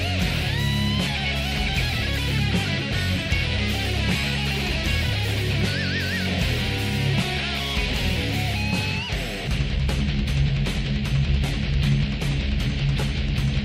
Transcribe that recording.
(no speech)